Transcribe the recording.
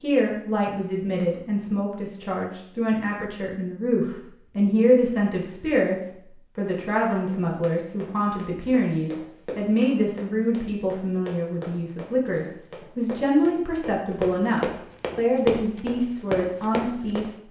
Here, light was admitted and smoke discharged through an aperture in the roof, and here the scent of spirits, for the traveling smugglers who haunted the Pyrenees had made this rude people familiar with the use of liquors, was generally perceptible enough, declared that his beasts were as honest beasts